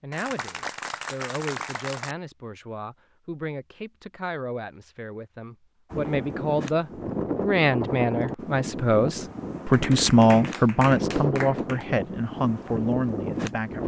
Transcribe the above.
And nowadays, there are always the Johannesbourgeois who bring a Cape to Cairo atmosphere with them. What may be called the Rand manner, I suppose. For too small, her bonnets tumbled off her head and hung forlornly at the back of